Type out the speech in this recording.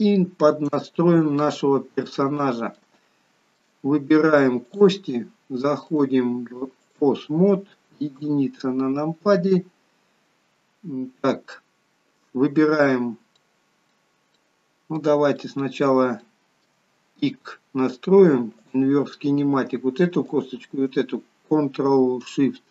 И под настроем нашего персонажа выбираем кости, заходим в POS мод, единица на нампаде. Так, выбираем, ну давайте сначала ик настроим, Inverse Kinematic, вот эту косточку и вот эту, Ctrl-Shift